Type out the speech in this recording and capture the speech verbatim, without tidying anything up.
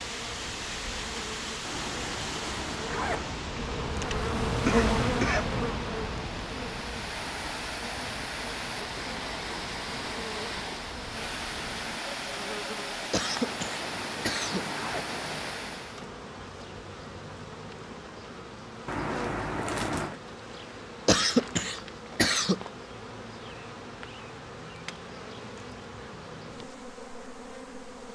(no speech)